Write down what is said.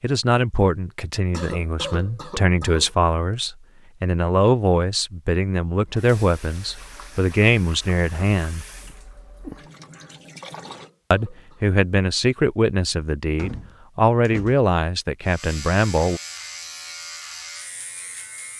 "It is not important," continued the Englishman, turning to his followers, and in a low voice bidding them look to their weapons, for the game was near at hand. Bud, who had been a secret witness of the deed, already realized that Captain Bramble